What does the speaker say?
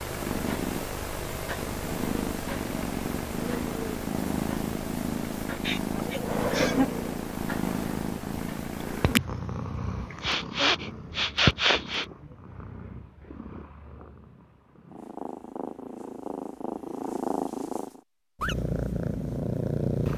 (no speech)